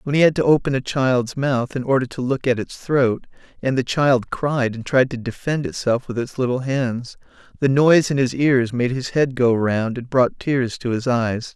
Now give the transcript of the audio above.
When he had to open a child's mouth in order to look at its throat, and the child cried and tried to defend itself with its little hands, the noise in his ears made his head go round and brought tears to his eyes.